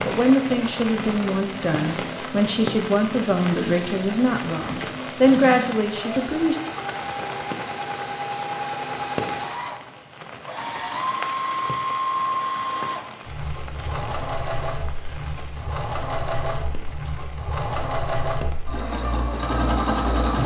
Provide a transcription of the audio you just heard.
But when the thing should have been once done, when she should once have owned that Rachel was not wrong, then gradually she would lose.